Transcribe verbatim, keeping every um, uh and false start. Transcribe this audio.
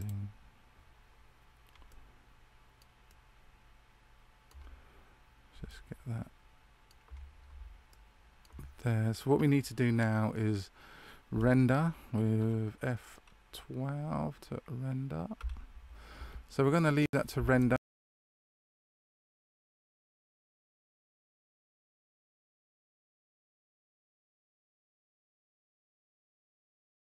Just get that there. So what we need to do now is render with F twelve to render. So we're going to leave that to render.